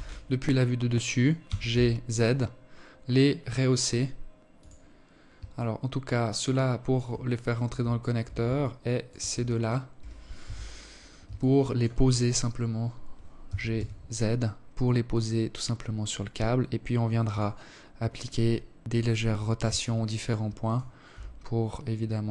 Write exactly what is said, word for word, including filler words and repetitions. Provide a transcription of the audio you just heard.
depuis la vue de dessus, G, Z, les rehausser. Alors en tout cas, cela pour les faire rentrer dans le connecteur et ces deux-là pour les poser simplement, G, Z, pour les poser tout simplement sur le câble. Et puis on viendra appliquer des légères rotations aux différents points pour évidemment